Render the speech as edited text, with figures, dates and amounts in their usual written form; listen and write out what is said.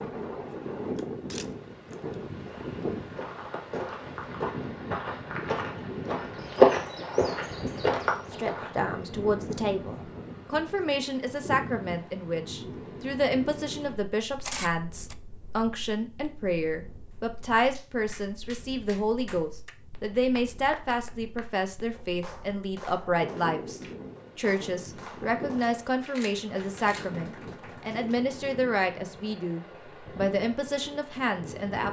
Stretched arms towards the table. Confirmation is a sacrament in which, through the imposition of the bishop's hands, unction, and prayer, baptized persons receive the Holy Ghost, that they may steadfastly profess their faith and lead upright lives. Churches recognize confirmation as a sacrament and administer the rite as we do, by the imposition of hands and the